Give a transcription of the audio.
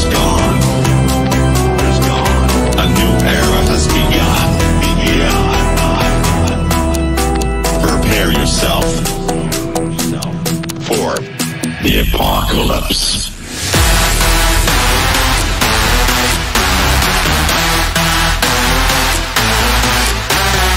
For the apocalypse.